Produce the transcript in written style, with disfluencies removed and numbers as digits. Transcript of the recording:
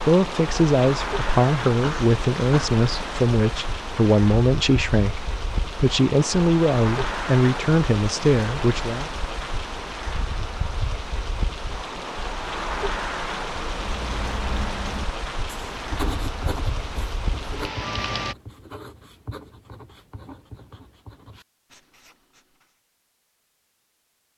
Philip fixed his eyes upon her with an earnestness from which, for one moment, she shrank, but she instantly rallied, and returned him a stare which laughed.